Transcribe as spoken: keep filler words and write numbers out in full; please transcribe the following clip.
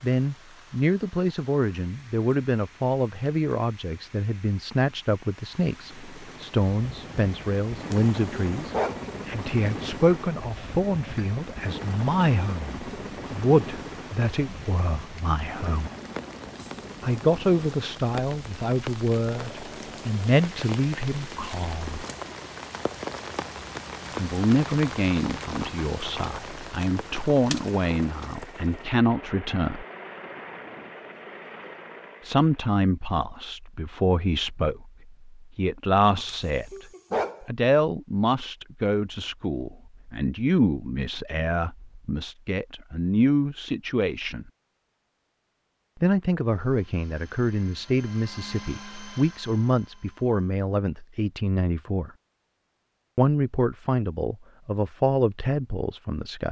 Then, near the place of origin, there would have been a fall of heavier objects that had been snatched up with the snakes. Stones, fence rails, limbs of trees. And he had spoken of Thornfield as my home. Would that it were my home. I got over the stile without a word, and meant to leave him calm. I will never again come to your side. I am torn away now, and cannot return. Some time passed before he spoke. He at last said, Adele must go to school, and you, Miss Eyre, must get a new situation. Then I think of a hurricane that occurred in the state of Mississippi weeks or months before May eleventh, eighteen ninety-four. One report findable of a fall of tadpoles from the sky.